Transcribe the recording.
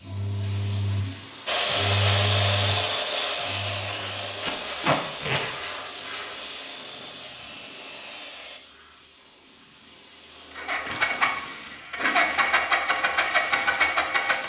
(no speech)